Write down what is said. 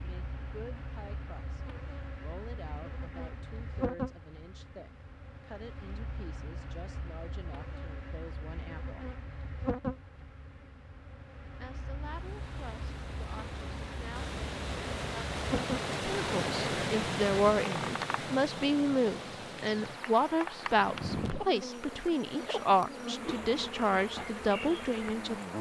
Make good pie crust. Roll it out about 2/3 of an inch thick. Cut it into pieces just large enough to enclose 1 apple. As the lateral thrust of the object is now if there were any, must be removed, and water spouts placed between each arch to discharge the double drainage of